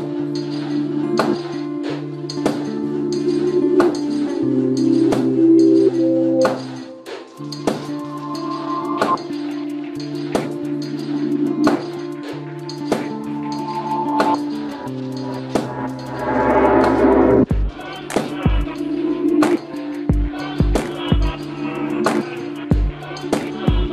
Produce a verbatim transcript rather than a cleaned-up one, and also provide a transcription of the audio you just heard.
(no speech)